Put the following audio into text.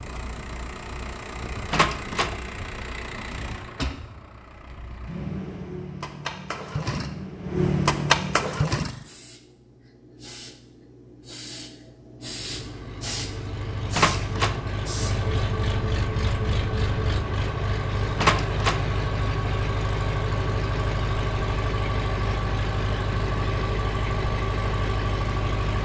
(no speech)